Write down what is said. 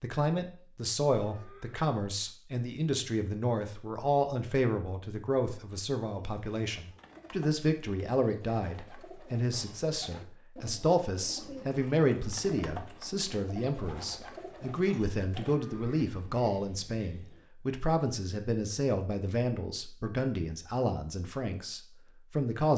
The climate, the soil, the commerce, and the industry of the north were all unfavorable to the growth of a servile population. After this victory Alaric died, and his successor, Astolphus, having married Placidia, sister of the emperors, agreed with them to go to the relief of Gaul and Spain, which provinces had been assailed by the Vandals, Burgundians, Alans, and Franks, from the cause